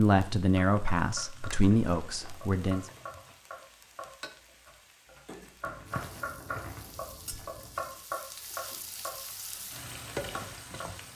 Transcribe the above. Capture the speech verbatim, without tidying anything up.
Left to the narrow pass between the oaks were dense.